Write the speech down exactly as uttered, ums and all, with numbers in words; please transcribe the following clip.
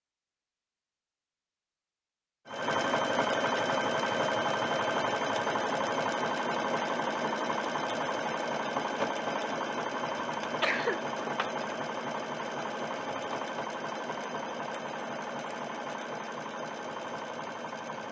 (no speech)